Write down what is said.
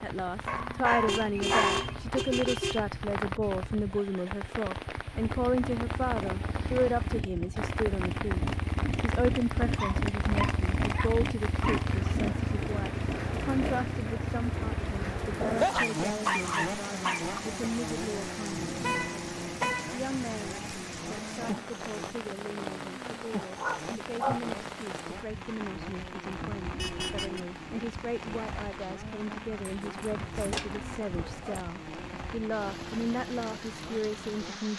At last, tired of running about, she took a little strut leather ball from the bosom of her frock, and calling to her father, threw it up to him as he stood on the poop. His open preference for his nephew, his bold to the quick, his sensitive wife, contrasted with some parts of him, the balanced solidarity of his father, with admittedly autonomy. The young man, sight of the tall figure leaning on him, took away, and it gave him an excuse to break the monotony of his employment suddenly, and his great white eyebrows came together in his red face with a savage scowl. He laughed, and in that laugh his fury seemed to congeal.